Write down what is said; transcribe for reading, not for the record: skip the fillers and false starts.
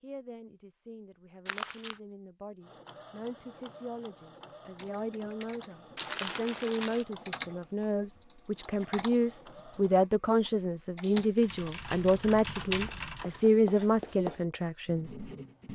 Here then it is seen that we have a mechanism in the body known to physiologists as the ideal motor, a sensory motor system of nerves which can produce, without the consciousness of the individual and automatically, a series of muscular contractions.